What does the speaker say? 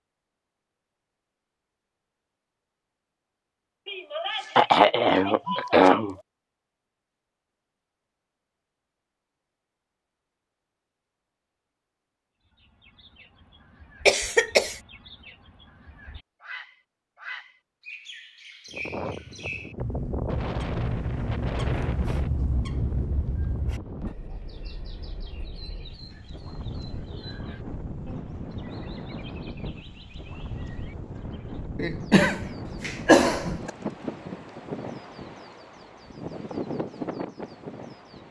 (no speech)